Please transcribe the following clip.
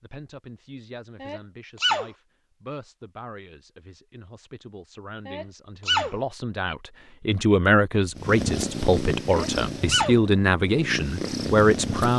The pent-up enthusiasm of his ambitious life burst the barriers of his inhospitable surroundings until he blossomed out into America's greatest pulpit orator. He skilled in navigation, where its proud